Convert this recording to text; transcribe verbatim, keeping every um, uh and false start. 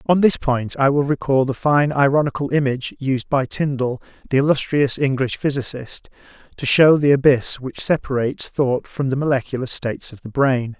On this point, I will recall the fine ironical image used by Tyndall, the illustrious English physicist, to show the abyss which separates thought from the molecular states of the brain.